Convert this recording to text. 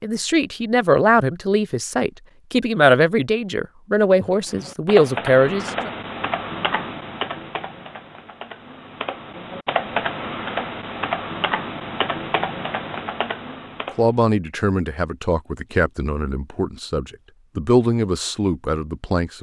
In the street, he never allowed him to leave his sight, keeping him out of every danger, runaway horses, the wheels of carriages. Clawbonny determined to have a talk with the captain on an important subject, the building of a sloop out of the planks